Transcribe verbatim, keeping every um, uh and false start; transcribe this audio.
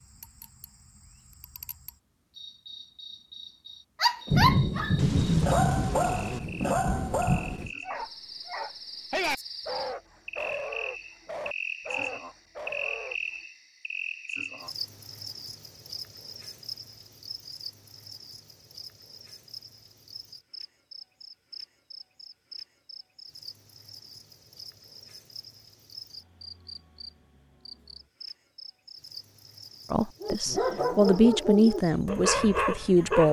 While the beach beneath them was heaped with huge boulders.